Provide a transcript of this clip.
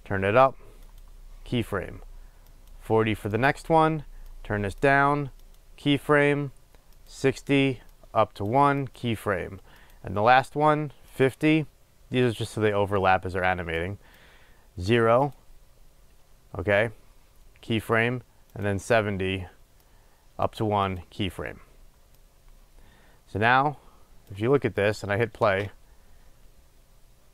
turn it up, keyframe. 40 for the next one, turn this down, keyframe. 60 up to 1, keyframe. And the last one, 50, these are just so they overlap as they're animating. 0, okay, keyframe, and then 70 up to 1, keyframe. So now, if you look at this and I hit play,